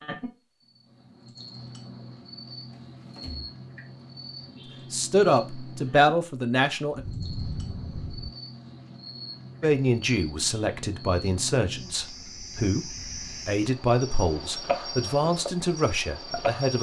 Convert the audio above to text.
stood up to battle for the national. The Albanian Jew was selected by the insurgents, who, aided by the Poles, advanced into Russia at the head of